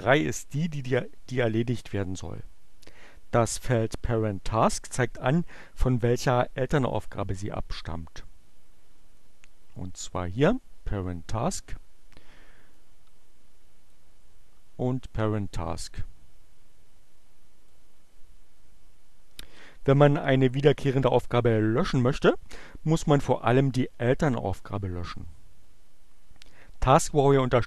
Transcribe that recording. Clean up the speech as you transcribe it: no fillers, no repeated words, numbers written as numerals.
3 ist die erledigt werden soll. Das Feld Parent Task zeigt an, von welcher Elternaufgabe sie abstammt. Und zwar hier Parent Task und Parent Task. Wenn man eine wiederkehrende Aufgabe löschen möchte, muss man vor allem die Elternaufgabe löschen. Task Warrior unterstützt